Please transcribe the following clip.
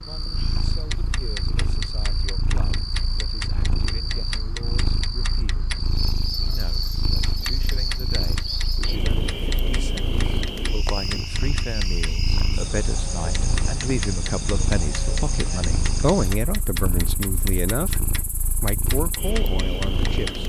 One seldom hears of a society or club that is active in getting laws repealed. He knows that 2 shillings a day, which is only 50 cents, will buy him 3 fair meals, a bed at night, and leave him a couple of pennies for pocket money. Going, it ought to burn smoothly enough. Might pour coal oil on the chips.